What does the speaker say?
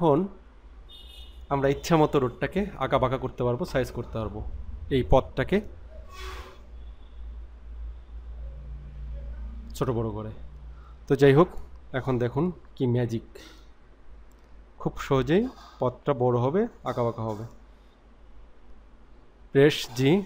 এখন আমরা ইচ্ছা মতো রোডটাকে আঁকা বাঁকা করতে পারবো, সাইজ করতে পারবো। এই পথটাকে ছোট বড় করে। তো যাই হোক, এখন দেখুন কি ম্যাজিক, খুব সহজেই পথটা বড় হবে, আঁকা বাঁকা হবে। প্রেস জি।